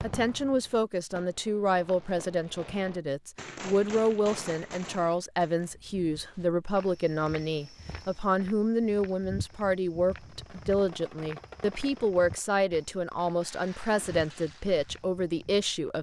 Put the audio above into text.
Attention was focused on the two rival presidential candidates, Woodrow Wilson and Charles Evans Hughes, the Republican nominee, upon whom the new Women's Party worked diligently. The people were excited to an almost unprecedented pitch over the issue of